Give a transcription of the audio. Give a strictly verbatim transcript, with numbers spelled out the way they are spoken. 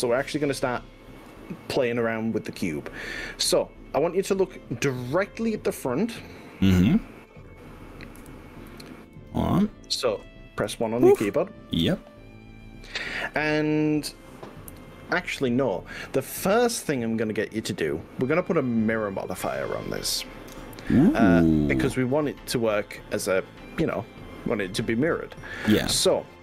So we're actually going to start playing around with the cube. So I want you to look directly at the front. Mm-hmm. On. So press one on Oof. your keyboard. Yep. And actually, no. The first thing I'm going to get you to do, we're going to put a mirror modifier on this. Uh, because we want it to work as a, you know, want it to be mirrored. Yeah. So